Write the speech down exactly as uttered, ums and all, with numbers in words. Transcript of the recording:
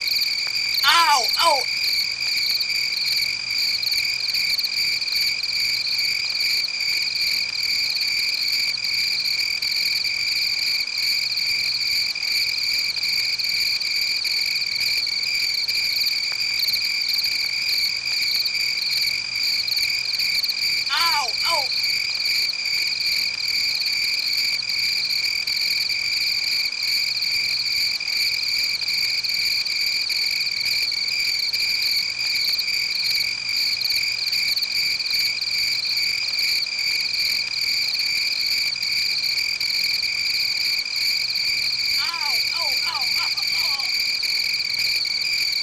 Ow! Oh!